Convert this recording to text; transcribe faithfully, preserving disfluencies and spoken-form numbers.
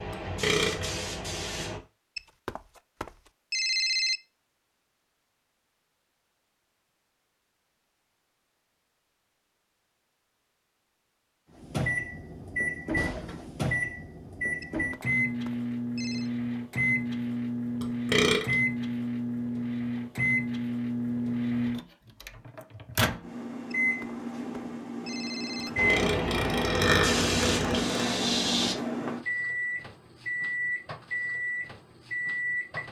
(no speech)